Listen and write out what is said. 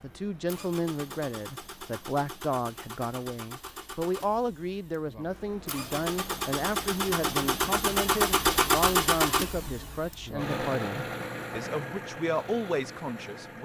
The two gentlemen regretted that Black Dog had got away, but we all agreed there was nothing to be done, and after he had been complimented, Long John took up his crutch and departed. Of which we are always conscious.